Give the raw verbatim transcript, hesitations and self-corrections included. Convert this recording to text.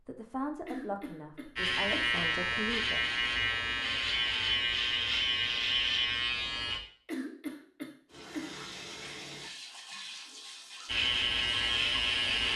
that the founder of Luckenough was Alexander Kaluga.